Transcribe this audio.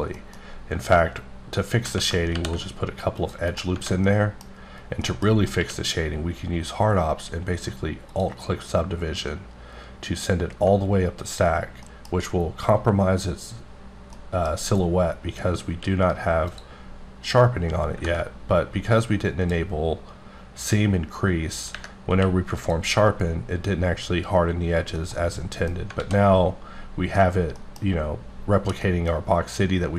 In fact, to fix the shading, we'll just put a couple of edge loops in there. And to really fix the shading, we can use hard ops and basically alt-click subdivision to send it all the way up the stack, which will compromise its silhouette because we do not have sharpening on it yet. But because we didn't enable seam and crease, whenever we perform sharpen, it didn't actually harden the edges as intended. But now we have it, you know, replicating our box city that we